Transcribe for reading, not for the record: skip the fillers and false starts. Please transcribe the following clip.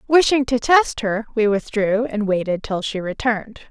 Wishing to test her, we withdrew and waited till she returned.